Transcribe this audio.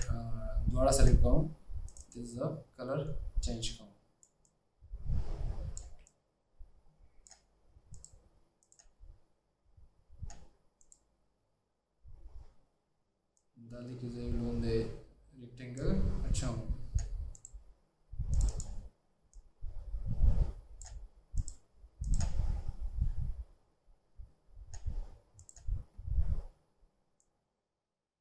दोबारा सेलेक्ट करूँ, this is the colour change करूँ। दाली की जगह लोन दे रेक्टेंगल अच्छा हो।